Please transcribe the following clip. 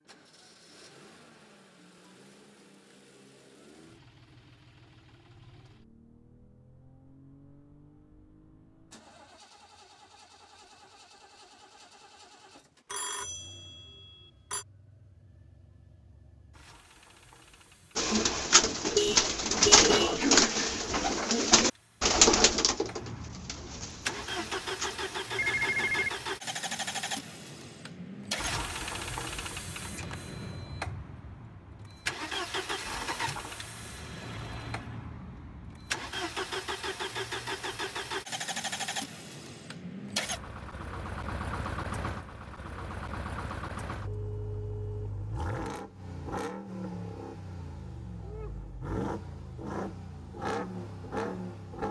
(no speech)